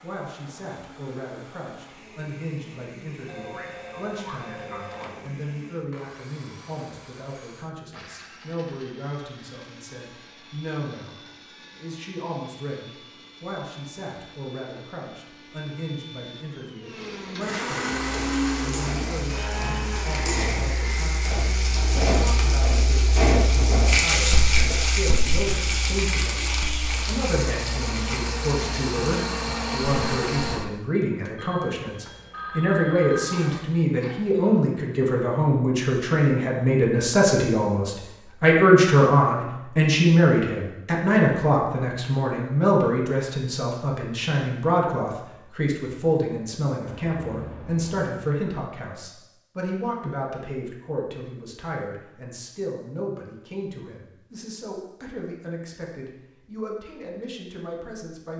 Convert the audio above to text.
while she sat, or rather crouched, unhinged by the interview. Lunchtime came, and then the early afternoon, almost without her consciousness. Melbury roused himself and said, No. Is she almost ready? While she sat, or rather crouched, unhinged by the interview. Lunchtime came, and then the early afternoon, almost without her consciousness. Another man came into the course to her, one her equal in breeding and accomplishments. In every way it seemed to me that he only could give her the home which her training had made a necessity almost. I urged her on, and she married him. At 9 o'clock the next morning, Melbury dressed himself up in shining broadcloth, creased with folding and smelling of camphor, and started for Hintock House. But he walked about the paved court till he was tired, and still nobody came to him. This is so utterly unexpected. You obtain admission to my presence by